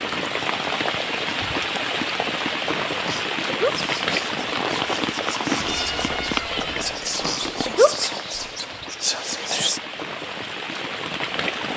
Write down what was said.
(no speech)